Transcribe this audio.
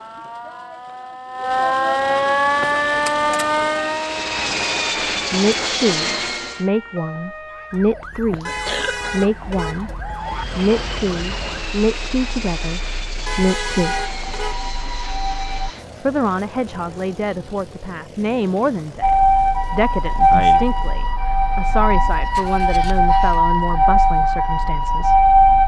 Knit 2, make 1, knit 3, make 1, knit 2, knit 2 together, knit 2. Further on, a hedgehog lay dead athwart the path, nay, more than dead, decadent, distinctly, a sorry sight for one that had known the fellow in more bustling circumstances.